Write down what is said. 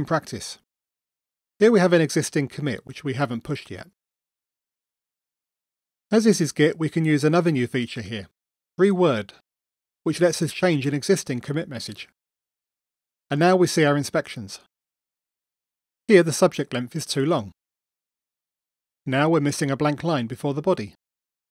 practice. Here we have an existing commit which we haven't pushed yet. As this is Git, we can use another new feature here, reword, which lets us change an existing commit message. And now we see our inspections. Here the subject length is too long. Now we're missing a blank line before the body.